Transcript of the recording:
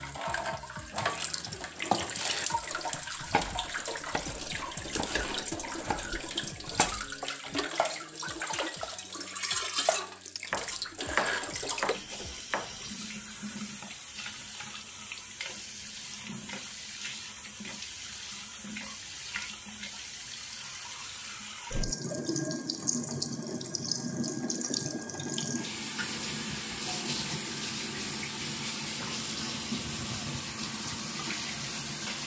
(no speech)